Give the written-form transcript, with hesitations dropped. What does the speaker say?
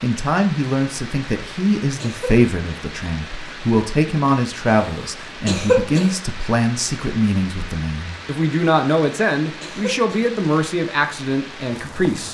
In time, he learns to think that he is the favorite of the tramp, who will take him on his travels, and he begins to plan secret meetings with the man. If we do not know its end, we shall be at the mercy of accident and caprice.